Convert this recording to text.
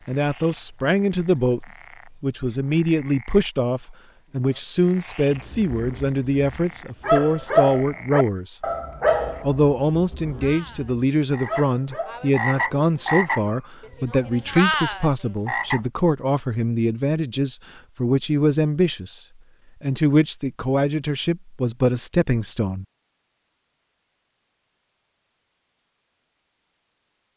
and Athos sprang into the boat, which was immediately pushed off, and which soon sped seawards under the efforts of 4 stalwart rowers. Although almost engaged to the leaders of the Fronde, he had not gone so far but that retreat was possible should the court offer him the advantages for which he was ambitious, and to which the coadjutorship was but a stepping-stone.